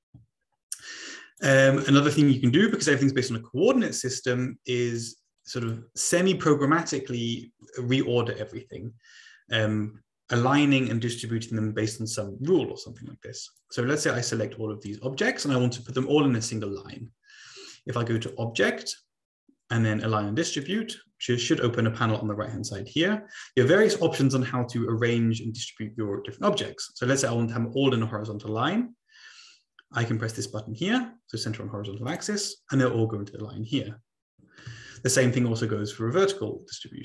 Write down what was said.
Another thing you can do, because everything's based on a coordinate system, is sort of semi-programmatically reorder everything, aligning and distributing them based on some rule or something like this. So let's say I select all of these objects and I want to put them all in a single line. If I go to Object and then Align and Distribute, which should open a panel on the right-hand side here, you have various options on how to arrange and distribute your different objects. So let's say I want to have them all in a horizontal line. I can press this button here, so center on horizontal axis, and they'll all go into the line here. The same thing also goes for a vertical distribution.